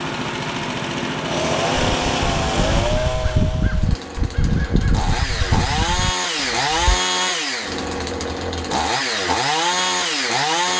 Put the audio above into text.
(no speech)